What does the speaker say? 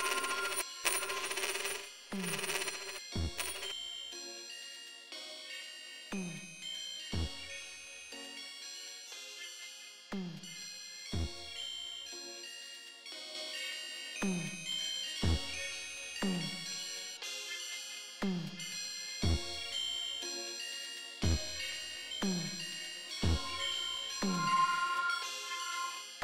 (no speech)